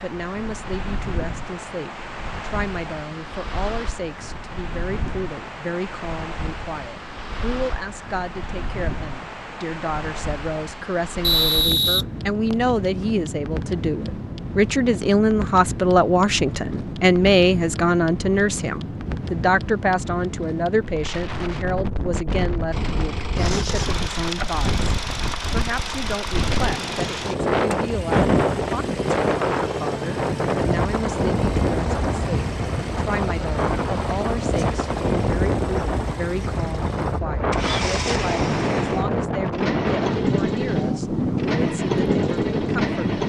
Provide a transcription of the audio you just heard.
But now I must leave you to rest and sleep. Try, my darling, for all our sakes, to be very prudent, very calm and quiet. We will ask God to take care of him, dear daughter, said Rose, caressing the little weeper, and we know that he is able to do it. Richard is ill in the hospital at Washington, and May has gone on to nurse him. The doctor passed on to another patient, and Harold was again left to the companionship of his own thoughts. Perhaps you don't reflect that it takes a good deal out of your pockets, remarked her father, but now I must leave you to rest and sleep. Try, my darling, for all our sakes, to be very prudent, very calm and quiet. Live your life, as long as they were near us, we would see that they were made comfortable.